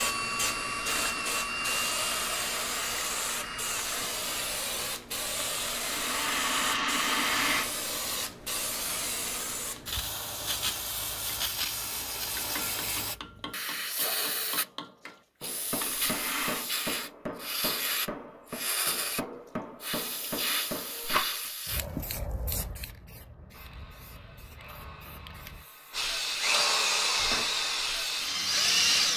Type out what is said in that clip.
(no speech)